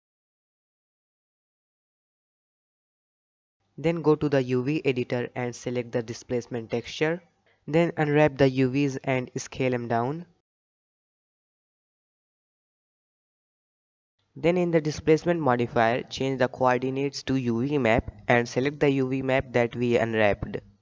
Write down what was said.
Then go to the UV editor and select the displacement texture. Then unwrap the UVs and scale them down. Then in the displacement modifier, change the coordinates to UV map and select the UV map that we unwrapped.